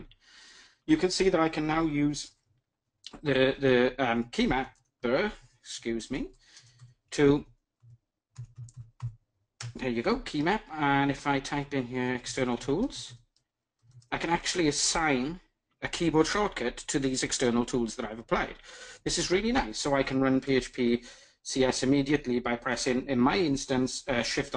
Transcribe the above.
you can see that I can now use the key mapper, to, there you go, key map, and if I type in here external tools, I can actually assign a keyboard shortcut to these external tools that I've applied. This is really nice, so I can run PHP CS immediately by pressing, in my instance, Shift